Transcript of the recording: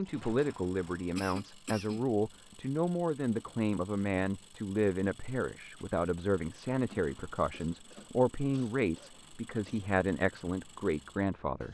to political liberty amounts, as a rule, to no more than the claim of a man to live in a parish without observing sanitary precautions or paying rates because he had an excellent great-grandfather.